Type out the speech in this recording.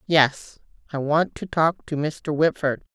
Yes, I want to talk to Mr. Whitford.